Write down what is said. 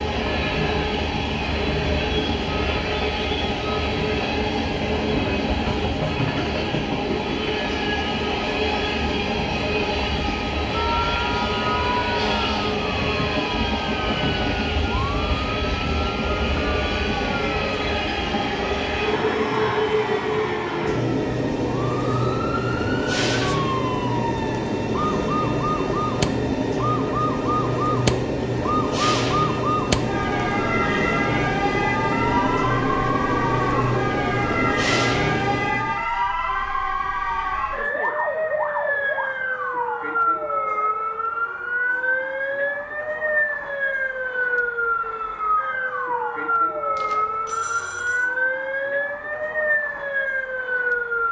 (no speech)